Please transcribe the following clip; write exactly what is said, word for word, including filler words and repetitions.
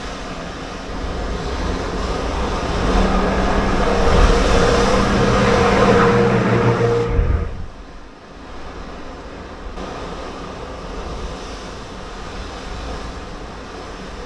(no speech)